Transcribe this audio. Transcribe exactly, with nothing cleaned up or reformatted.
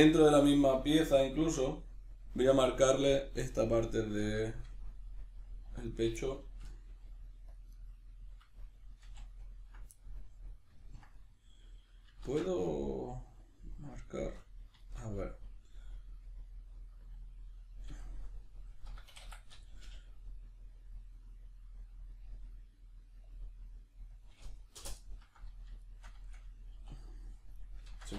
Dentro de la misma pieza incluso voy a marcarle esta parte de el pecho. Puedo marcar, a ver,